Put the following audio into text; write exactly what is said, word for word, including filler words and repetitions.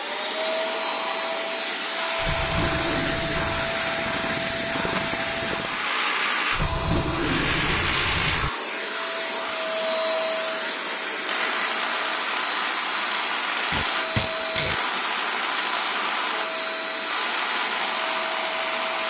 (no speech)